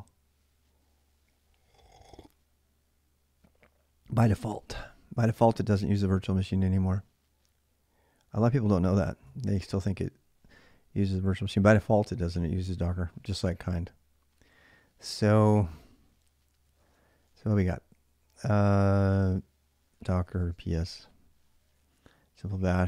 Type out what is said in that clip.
By default. By default, it doesn't use the virtual machine anymore. A lot of people don't know that. They still think it uses the virtual machine. By default, it doesn't. It uses Docker, just like Kind. So what we got? Docker PS, simple bash.